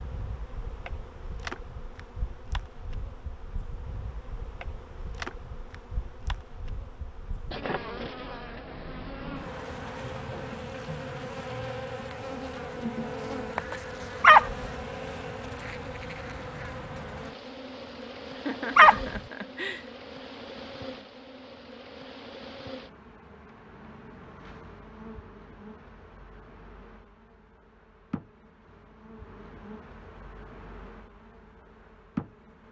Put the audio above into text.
(no speech)